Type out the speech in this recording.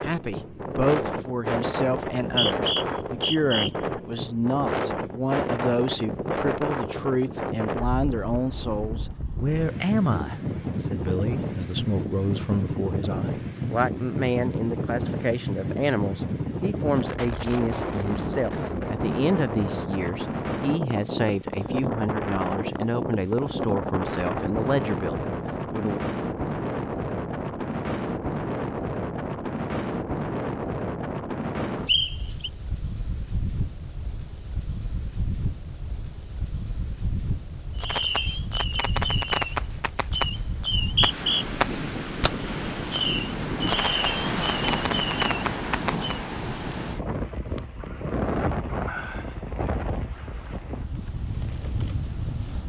happy both for himself and others. The cure was not one of those who cripple the truth and blind their own souls. "Where am I?" said Billy, as the smoke rose from before his eye. Like man in the classification of animals, he forms a genus in himself. At the end of these years he had saved a few $100 and opened a little store for himself in the Ledger Building, with a